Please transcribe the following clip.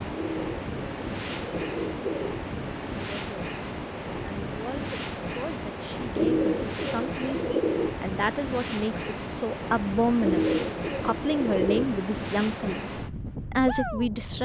And well, it's worse that she gave him some reason, and that is what makes it so abominable. Coupling her name with this young fellow's, as if we